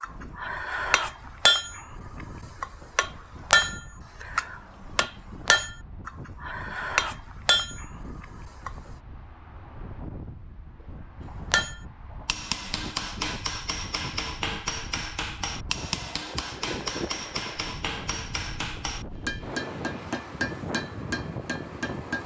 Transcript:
(no speech)